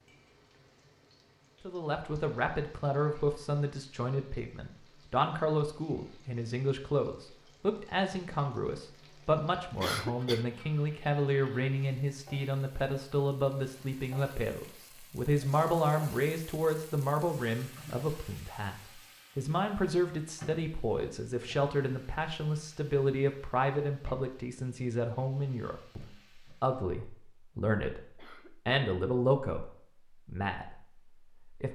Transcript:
To the left, with a rapid clatter of hoofs on the disjointed pavement, Don Carlos Gould, in his English clothes, looked as incongruous, but much more at home than the kingly cavalier reining in his steed on the pedestal above the sleeping lapels, with his marble arm raised towards the marble rim of a plumed hat. His mind preserved its steady poise, as if sheltered in the passionless stability of private and public decencies at home in Europe. Ugly, learned, and a little loco, mad.